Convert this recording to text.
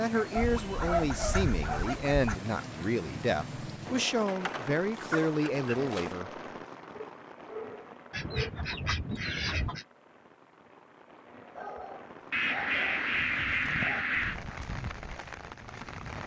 that her ears were only seemingly and not really deaf was shown very clearly a little later.